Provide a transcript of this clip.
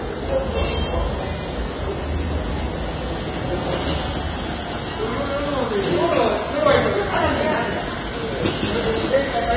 (no speech)